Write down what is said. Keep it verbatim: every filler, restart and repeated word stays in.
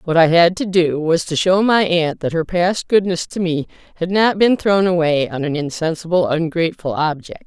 What I had to do was to show my aunt that her past goodness to me had not been thrown away on an insensible, ungrateful object.